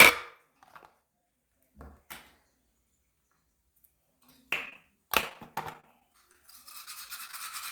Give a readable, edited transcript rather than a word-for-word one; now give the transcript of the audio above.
(no speech)